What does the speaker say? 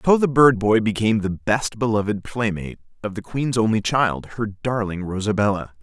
Po the bird boy became the best beloved playmate of the queen's only child, her darling Rosabella.